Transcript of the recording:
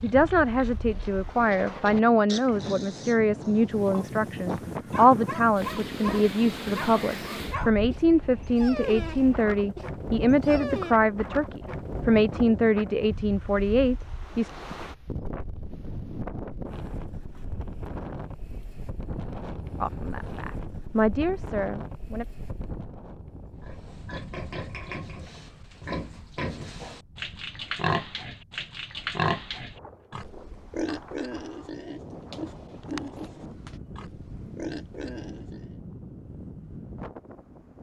He does not hesitate to acquire, by no one knows what mysterious mutual instruction, all the talents which can be of use to the public. From 1815 to 1830, he imitated the cry of the turkey. From 1830 to 1848, he off from that fact. My dear sir, when